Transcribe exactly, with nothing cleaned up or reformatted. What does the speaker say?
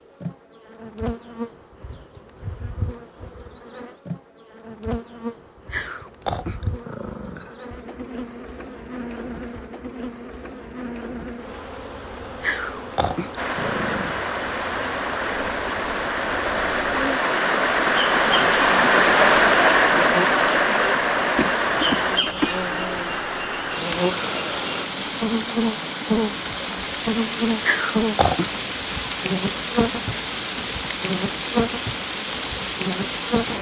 (no speech)